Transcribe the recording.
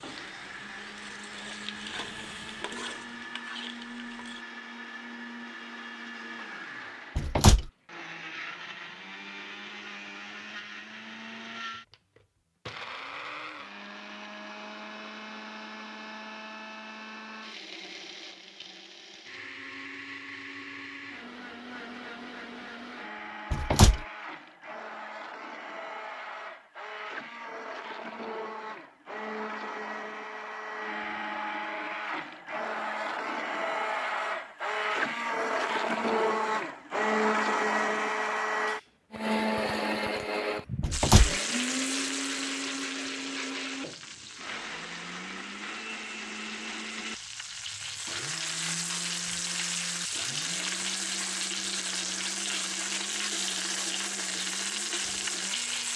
(no speech)